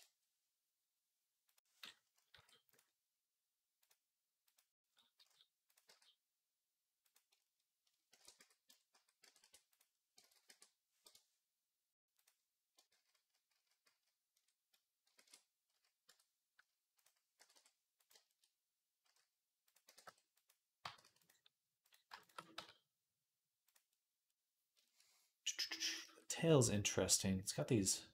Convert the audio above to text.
Tail's interesting. It's got these